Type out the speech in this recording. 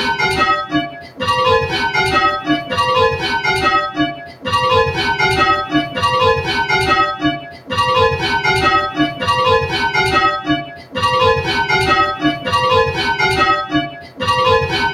(no speech)